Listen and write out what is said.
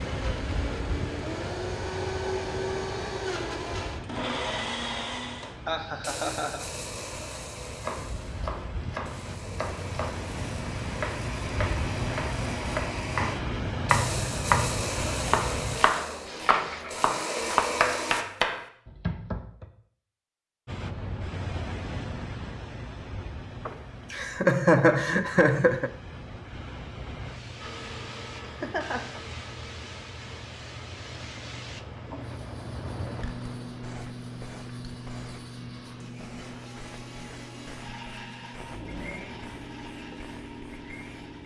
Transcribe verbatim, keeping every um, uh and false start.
(no speech)